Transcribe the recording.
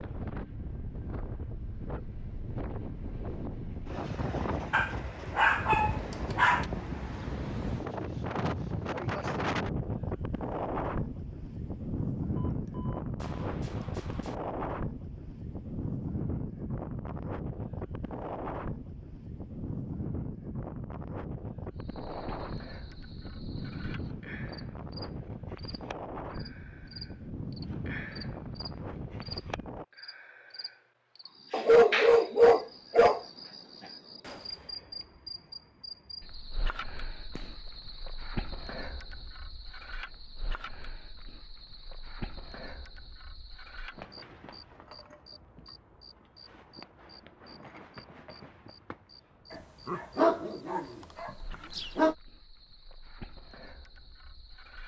(no speech)